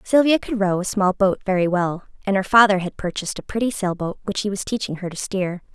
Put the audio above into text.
Sylvia could row a small boat very well, and her father had purchased a pretty sailboat which he was teaching her to steer.